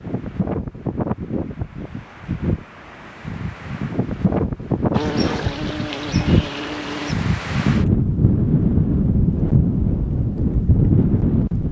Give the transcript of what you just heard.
(no speech)